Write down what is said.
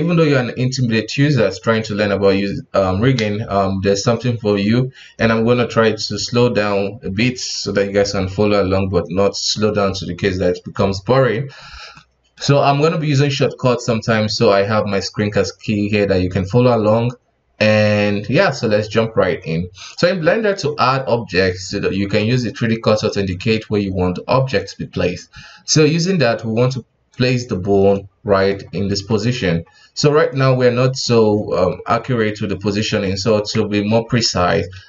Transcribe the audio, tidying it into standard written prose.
Even though you're an intermediate user that's trying to learn about rigging, there's something for you, and I'm going to try to slow down a bit so that you guys can follow along, but not slow down to the case that it becomes boring. So I'm going to be using shortcuts sometimes, so I have my screencast key here that you can follow along. And yeah, so let's jump right in. So in Blender, to add objects, so that you can use the 3D cursor to indicate where you want the object to be placed. So using that, we want to place the bone right in this position. So right now we're not so accurate with the positioning, so to be more precise,